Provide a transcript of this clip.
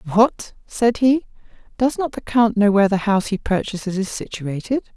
"What?" said he. "Does not the Count know where the house he purchases is situated?"